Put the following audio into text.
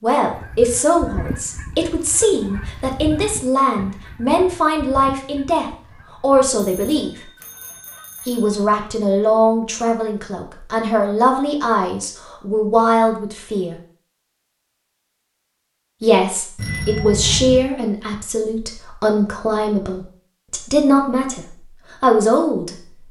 Well, if so holds, it would seem that in this land men find life in death, or so they believe. He was wrapped in a long travelling cloak, and her lovely eyes were wild with fear. Yes, it was sheer and absolute, unclimbable. It did not matter. I was old.